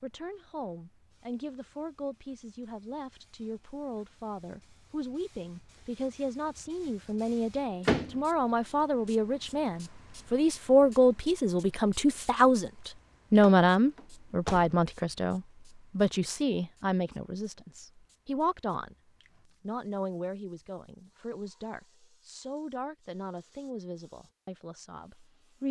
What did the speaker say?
Return home, and give the 4 gold pieces you have left to your poor old father, who is weeping because he has not seen you for many a day. Tomorrow my father will be a rich man, for these 4 gold pieces will become 2,000. No, madame, replied Monte Cristo, but you see, I make no resistance. He walked on, not knowing where he was going, for it was dark, so dark that not a thing was visible. Lifeless sob.